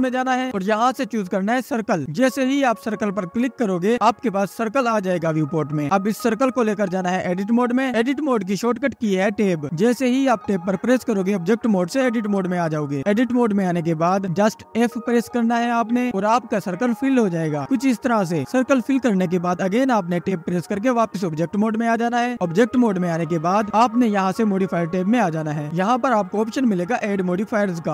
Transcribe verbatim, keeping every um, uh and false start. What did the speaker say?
में जाना है और यहाँ से चूज करना है सर्कल। जैसे ही आप सर्कल पर क्लिक करोगे आपके पास सर्कल आ जाएगा व्यू पोर्ट में। अब इस सर्कल को लेकर जाना है एडिट मोड में। एडिट मोड की शॉर्टकट की है टैब। जैसे ही आप टैब पर प्रेस करोगे ऑब्जेक्ट मोड से एडिट मोड में आ जाओगे। एडिट मोड में आने के बाद जस्ट एफ प्रेस करना है आपने और आपका सर्कल फिल हो जाएगा कुछ इस तरह से। सर्कल फिल करने के बाद अगेन आपने टैब प्रेस करके वापस ऑब्जेक्ट मोड में आ जाना है। ऑब्जेक्ट मोड में आने के बाद आपने यहाँ से मॉडिफायर टैब में आ जाना है। यहाँ पर आपको ऑप्शन मिलेगा एड मॉडिफायर्स का।